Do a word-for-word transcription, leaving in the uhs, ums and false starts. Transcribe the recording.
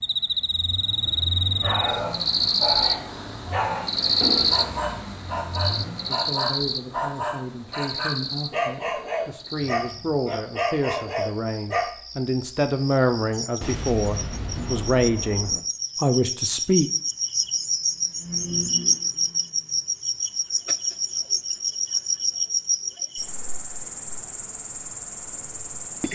Over the fascinating truth in after the stream was broader and fiercer for the rain, and instead of murmuring as before, was raging. I wished to speak.